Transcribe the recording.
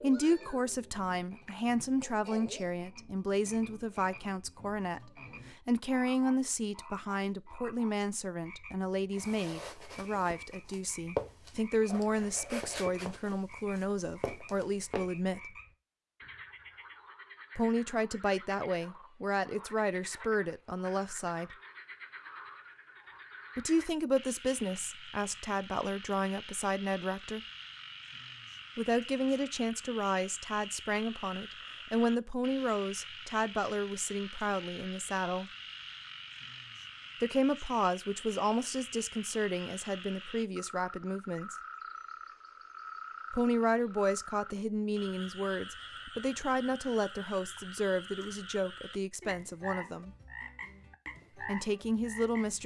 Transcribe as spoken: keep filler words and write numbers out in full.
In due course of time, a handsome travelling chariot, emblazoned with a viscount's coronet, and carrying on the seat behind a portly manservant and a lady's maid, arrived at Ducie. I think there is more in this spook story than Colonel McClure knows of, or at least will admit. Pony tried to bite that way, whereat its rider spurred it on the left side. "What do you think about this business?" asked Tad Butler, drawing up beside Ned Rector. Without giving it a chance to rise, Tad sprang upon it, and when the pony rose, Tad Butler was sitting proudly in the saddle. There came a pause which was almost as disconcerting as had been the previous rapid movements. Pony Rider boys caught the hidden meaning in his words, but they tried not to let their hosts observe that it was a joke at the expense of one of them. And taking his little mistress